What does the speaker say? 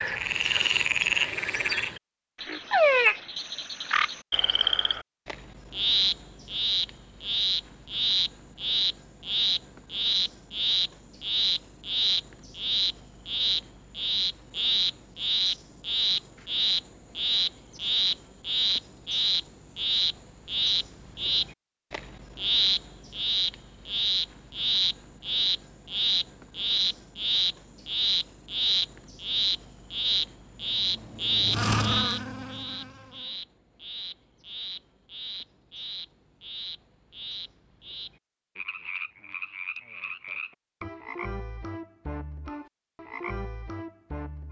(no speech)